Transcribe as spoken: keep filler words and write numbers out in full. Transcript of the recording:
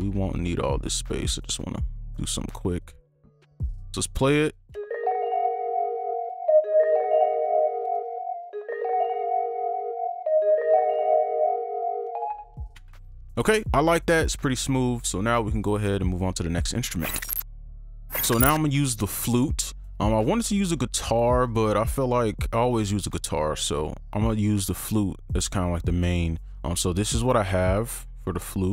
we won't need all this space. I just want to do something quick. Let's play it. Okay, I like that. It's pretty smooth. So now we can go ahead and move on to the next instrument. So now I'm gonna use the flute. Um, I wanted to use a guitar, but I feel like I always use a guitar. So I'm gonna use the flute as kind of like the main. Um, so this is what I have for the flute.